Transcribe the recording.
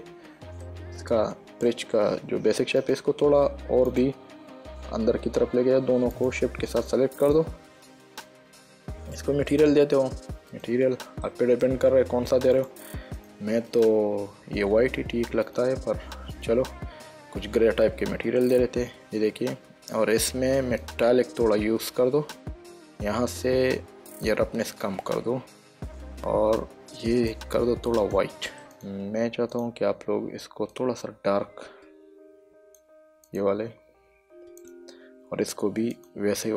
इसका ब्रिज का जो बेसिक शेप है इसको थोड़ा और भी अंदर की तरफ ले गया, दोनों को शिफ्ट के साथ सेलेक्ट कर दो। इसको मटेरियल देते हो, मटेरियल आप पे डिपेंड कर रहे कौन सा दे रहे हो। मैं तो ये वाइट ही ठीक लगता है, पर चलो कुछ ग्रे टाइप के मटेरियल दे लेते हैं। ये देखिए, और इसमें मेटालिक थोड़ा यूज़ कर दो, यहाँ से ये रफनेस कम कर दो और ये कर दो थोड़ा वाइट। मैं चाहता हूँ कि आप लोग इसको थोड़ा सा डार्क ये वाले, और इसको भी वैसे ही